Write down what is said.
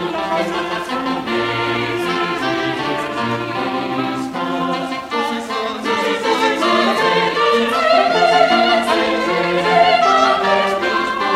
(no speech)